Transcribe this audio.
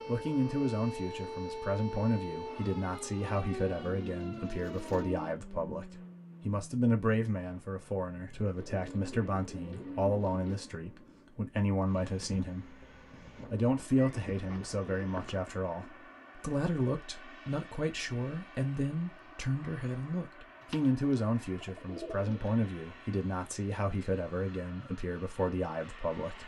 Looking into his own future from his present point of view, he did not see how he could ever again appear before the eye of the public. He must have been a brave man for a foreigner to have attacked Mr. Bonteen all alone in the street, when anyone might have seen him. I don't feel to hate him so very much after all. The latter looked, not quite sure, and then turned her head and looked. Looking into his own future from his present point of view, he did not see how he could ever again appear before the eye of the public.